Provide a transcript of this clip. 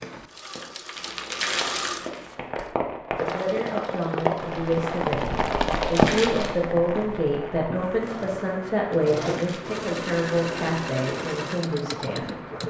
The Mother of Dawn Elizabeth, a view of the Golden Gate that opens the Sunset Way at the mystical Herbal Cafe in Hindustan.